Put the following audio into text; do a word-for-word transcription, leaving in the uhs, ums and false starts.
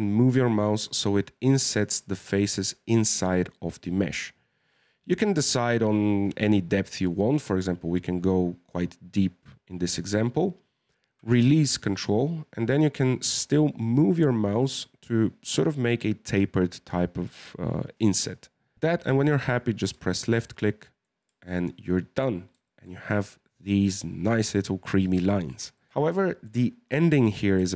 Move your mouse so it insets the faces inside of the mesh. You can decide on any depth you want. For example, we can go quite deep in this example. Release control, and then you can still move your mouse to sort of make a tapered type of uh, inset. That, and when you're happy, just press left click and you're done. And you have these nice little creamy lines. However, the ending here is